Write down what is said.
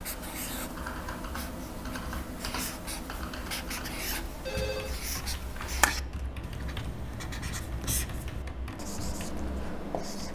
(no speech)